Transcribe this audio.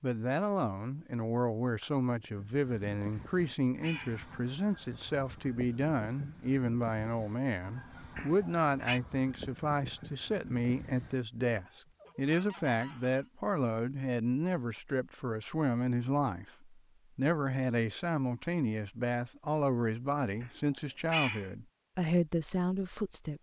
But that alone, in a world where so much of vivid and increasing interest presents itself to be done, even by an old man, would not, I think, suffice to set me at this desk. It is a fact that Parload had never stripped for a swim in his life, never had a simultaneous bath all over his body since his childhood. I heard the sound of footsteps